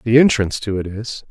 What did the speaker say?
The entrance to it is